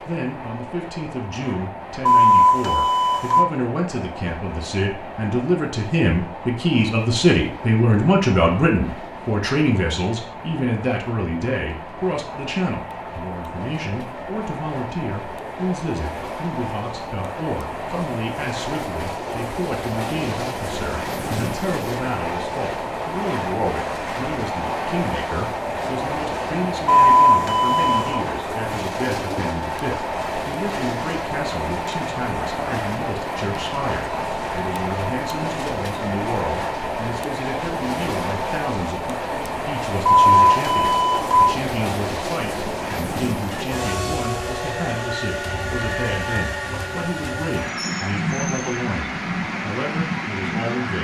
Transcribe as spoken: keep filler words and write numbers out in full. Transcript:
Then, on the fifteenth of June, ten ninety-four, the governor went to the camp of the Cid and delivered to him the keys of the city. They learned much about Britain, for trading vessels, even at that early day, crossed the channel. For more information, or to volunteer, please visit LibriVox dot org. Funnily and swiftly, they fought in the Game of Officer, and a terrible battle was fought. William Warwick, known as the Kingmaker, was the most famous man in England for many years after the death of Henry the Fifth. He lived in a great castle with two towers higher than most church spires. It was one of the handsomest dwellings in the world, and was visited every year by thousands of people. Each was to choose a champion. The champions were to fight, and the king whose champion won was to have the Cid. It was a bad thing, but he was brave, and he fought like a lion. However, it was all in vain.